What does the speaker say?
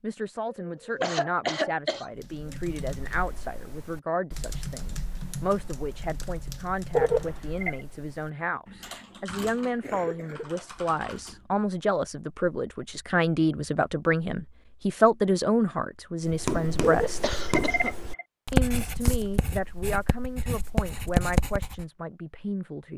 Mr. Salton would certainly not be satisfied at being treated as an outsider with regard to such things, most of which had points of contact with the inmates of his own house. As the young man followed him with wistful eyes, almost jealous of the privilege which his kind deed was about to bring him, he felt that his own heart was in his friend's breast. It seems to me that we are coming to a point where my questions might be painful to